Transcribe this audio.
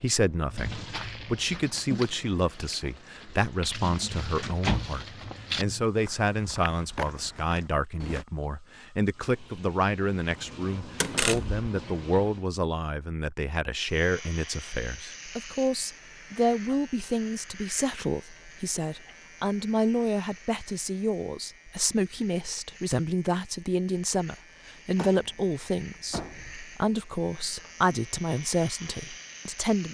He said nothing, but she could see what she loved to see, that response to her own heart. And so they sat in silence while the sky darkened yet more, and the click of the rider in the next room told them that the world was alive and that they had a share in its affairs. "Of course, there will be things to be settled," he said, "and my lawyer had better see yours." A smoky mist, resembling that of the Indian summer, enveloped all things, and of course added to my uncertainty. The tenderness